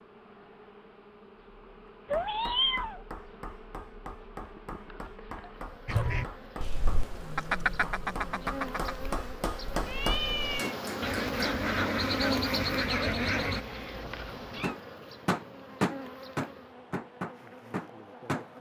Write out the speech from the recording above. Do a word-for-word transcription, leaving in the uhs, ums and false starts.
(no speech)